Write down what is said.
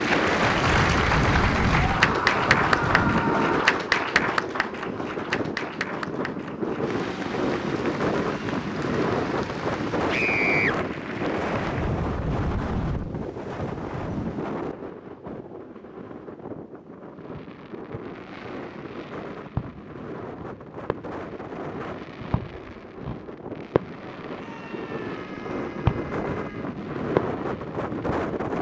(no speech)